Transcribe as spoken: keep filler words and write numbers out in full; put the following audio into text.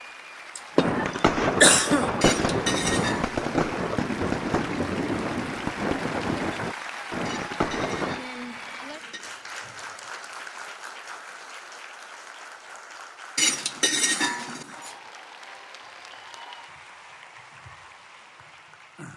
(no speech)